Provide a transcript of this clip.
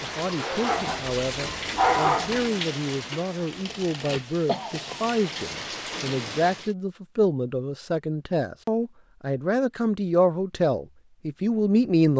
The haughty princess, however, on hearing that he was not her equal by birth, despised him, and exacted the fulfilment of a second task. "No, I had rather come to your hotel, if you will meet me in the